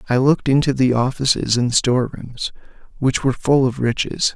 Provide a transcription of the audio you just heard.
I looked into the offices and storerooms, which were full of riches.